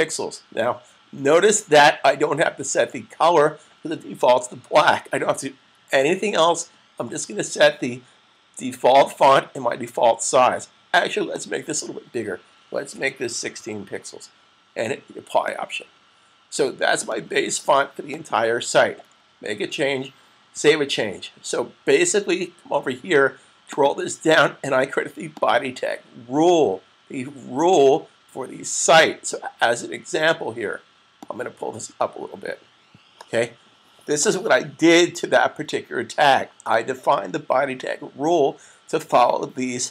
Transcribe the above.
pixels. Now, notice that I don't have to set the color to the default to black. I don't have to do anything else. I'm just going to set the default font and my default size. Actually, let's make this a little bit bigger. Let's make this 16 pixels and hit the apply option. So that's my base font for the entire site. Make a change, save a change. So basically, come over here, scroll this down, and I created the body tag rule, the rule for the site. So as an example here, I'm going to pull this up a little bit. Okay, this is what I did to that particular tag. I defined the body tag rule to follow these